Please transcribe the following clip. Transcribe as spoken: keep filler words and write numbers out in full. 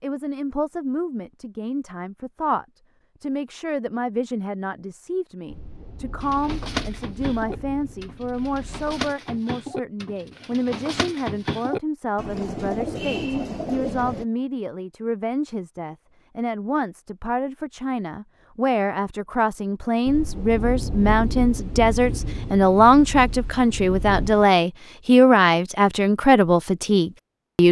It was an impulsive movement to gain time for thought, to make sure that my vision had not deceived me, to calm and subdue my fancy for a more sober and more certain gaze. When the magician had informed himself of his brother's fate, he resolved immediately to revenge his death, and at once departed for China, where, after crossing plains, rivers, mountains, deserts, and a long tract of country without delay, he arrived after incredible fatigue.